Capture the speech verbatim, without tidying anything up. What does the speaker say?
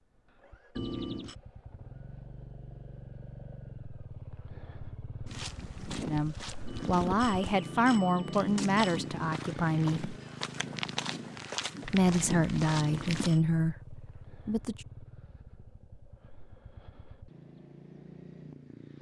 Them, while I had far more important matters to occupy me. Maddie's heart died within her, but the